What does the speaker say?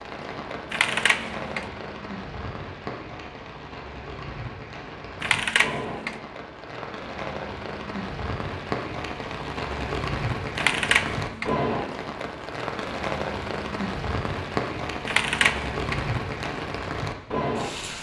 (no speech)